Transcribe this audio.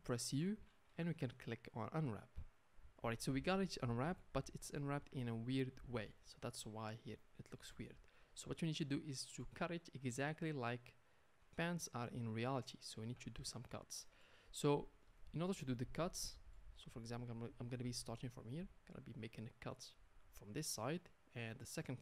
press U and we can click on unwrap. Alright, so we got it unwrapped, but it's unwrapped in a weird way, so that's why here it looks weird. So what you need to do is to cut it exactly like pants are in reality, so we need to do some cuts. So in order to do the cuts, so for example I'm going to be starting from here, going to be making a cut from this side, and the second